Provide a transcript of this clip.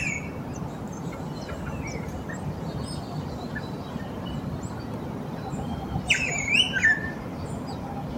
(no speech)